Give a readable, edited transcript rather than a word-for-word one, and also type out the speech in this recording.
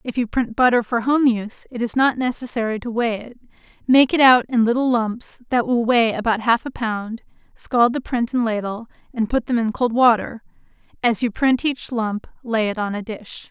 If you print butter for home use, it is not necessary to weigh it. Make it out in little lumps that will weigh about ½ pound, scald the print and ladle, and put them in cold water. As you print each lump, lay it on a dish.